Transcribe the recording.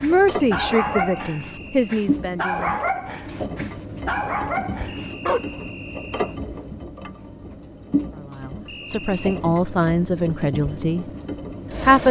Mercy! Shrieked the victim, his knees bending. Suppressing all signs of incredulity.